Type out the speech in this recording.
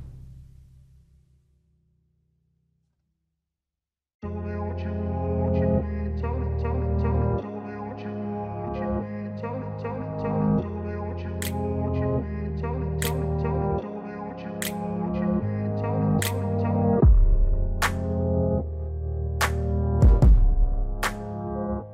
(no speech)